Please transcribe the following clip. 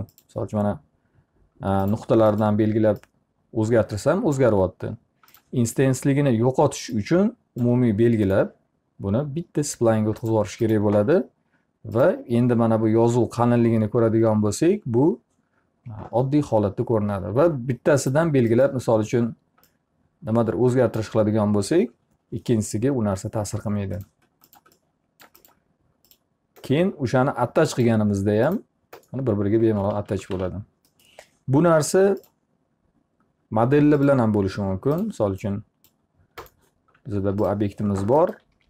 Misol uchun mana nuqtalardan belgilab o'zgartirsam o'zgaryapti. Instansligini yo'qotish uchun umumiy belgilab buni bitta spline ga o'tkazib yuborish kerak bo'ladi va endi mana bu yozuv qalinligini ko'radigan bo'lsak, bu oddiy holatda ko'rinadi va bittasidan belgilab, misol uchun nimadir o'zgartirish qiladigan bo'lsak, ikkinchisiga u narsa ta'sir qilmaydi. Keyin o'shani attach qilganimizda ham mana bir-biriga bemalol attach bo'ladi. Bu narsa modellar bilan ham bo'lishi mumkin. Misol uchun bizda bu obyektimiz bor.